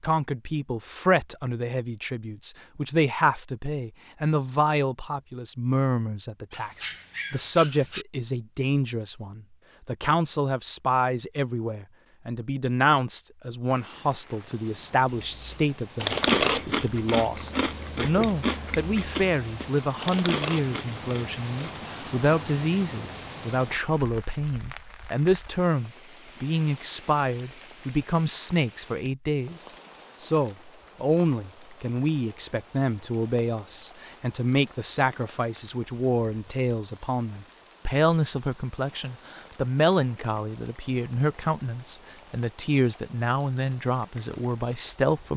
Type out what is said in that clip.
conquered people fret under the heavy tributes which they have to pay, and the vile populace murmurs at the tax. The subject is a dangerous one. The council have spies everywhere, and to be denounced as one hostile to the established state of things is to be lost. Know that we fairies live 100 years in flourishing youth, without diseases, without trouble or pain, and this term being expired, we become snakes for 8 days. So only can we expect them to obey us, and to make the sacrifices which war entails upon them. Paleness of her complexion, the melancholy that appeared in her countenance, and the tears that now and then drop, as it were by stealth from